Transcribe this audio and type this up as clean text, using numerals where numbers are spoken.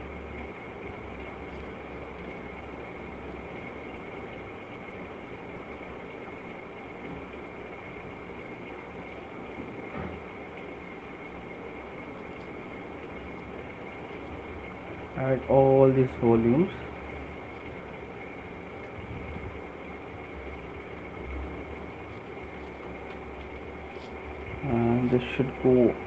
Add all these volumes. And this should go